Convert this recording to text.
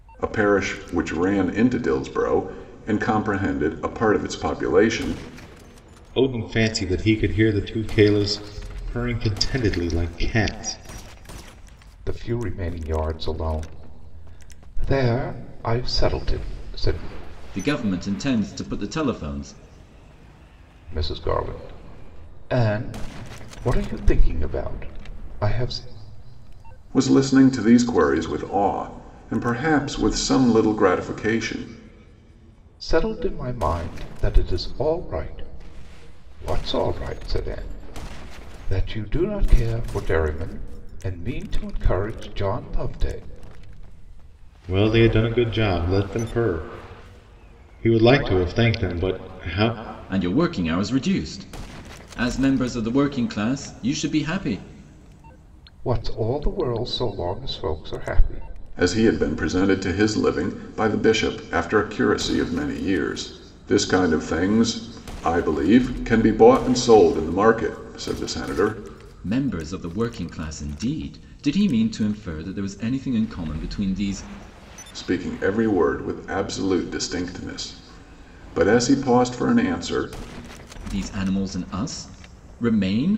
a parish which ran into Dillsborough and comprehended a part of its population. Odin fancied that he could hear the two Kalas purring contentedly like cats. The few remaining yards alone. There, I've settled it, said the government intends to put the telephones. Mrs. Garland. And what are you thinking about? Was listening to these queries with awe, and perhaps with some little gratification. Settled in my mind that it is all right. What's all right, said Anne. That you do not care for Derryman, and mean to encourage John Loveday. Well, they had done a good job. Let them purr. He would like to have thanked them, but how? And your working hours reduced. As members of the working class, you should be happy. What's all the world so long as folks are happy? As he had been presented to his living by the bishop after a curacy of many years. This kind of things, I believe, can be bought and sold in the market, said the senator. Members of the working class indeed. Did he mean to infer that there was anything in common between these? Speaking every word with absolute distinctness. But as he paused for an answer, these animals and us? Remain?